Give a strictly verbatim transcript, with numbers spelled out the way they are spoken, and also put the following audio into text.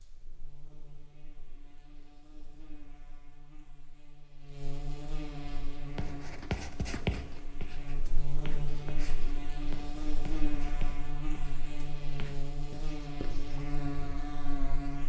(no speech)